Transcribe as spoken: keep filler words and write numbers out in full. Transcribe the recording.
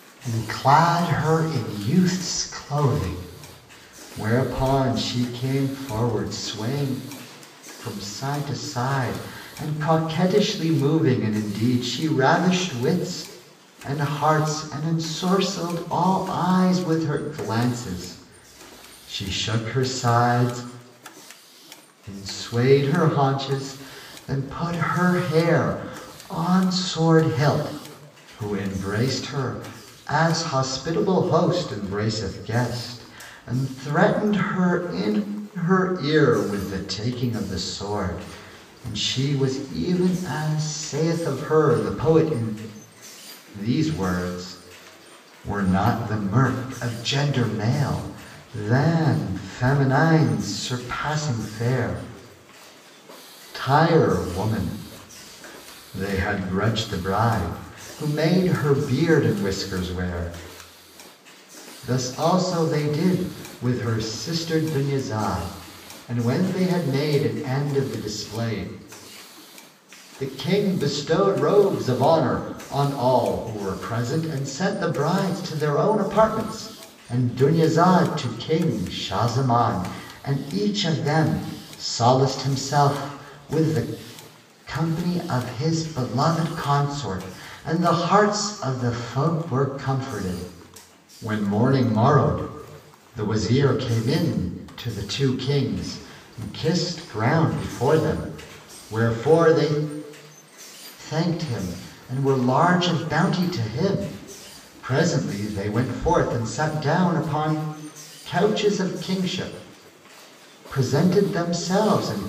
And he clad her in youth's clothing, whereupon she came forward, swaying from side to side, and coquettishly moving, and indeed she ravished wits and hearts, and ensorcelled all eyes with her glances. She shook her sides, and swayed her haunches, and put her hair on sword hilt, who embraced her as hospitable host embraceth guest, and threatened her in her ear with the taking of the sword. And she was even as saith of her the poet in these words, were not the mirth of gender male, than feminines surpassing fair. Tyre woman, they had grudged the bride, who made her beard and whiskers wear. Thus also they did with her sister Dunyazad. And when they had made an end of the display, the king bestowed robes of honor on all who were present, and sent the brides to their own apartments, and Dunyazad to King Shah-Zaman, and each of them solaced himself with the company of his beloved consort, and the hearts of the folk were comforted. When morning morrowed, the wazir came in to the two kings, and kissed ground before them, wherefore they thanked him, and were large of bounty to him. Presently they went forth, and sat down upon couches of kingship, presented themselves, and